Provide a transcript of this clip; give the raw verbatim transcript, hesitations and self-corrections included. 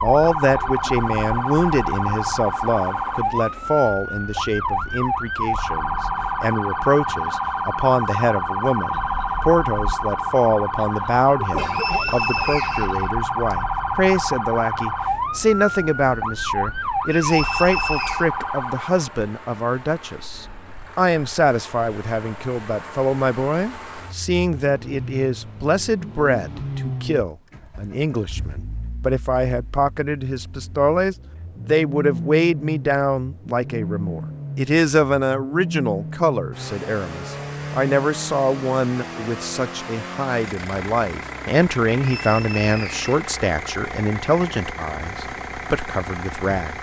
All that which a man wounded in his self-love could let fall in the shape of imprecations and reproaches upon the head of a woman, Porthos let fall upon the bowed head of the procurator's wife. "Pray," said the lackey, "say nothing about it, monsieur. It is a frightful trick of the husband of our duchess." "I am satisfied with having killed that fellow, my boy, seeing that it is blessed bread to kill an Englishman. But if I had pocketed his pistoles, they would have weighed me down like a remorse." "It is of an original color," said Aramis. "I never saw one with such a hide in my life." Entering, he found a man of short stature and intelligent eyes, but covered with rags.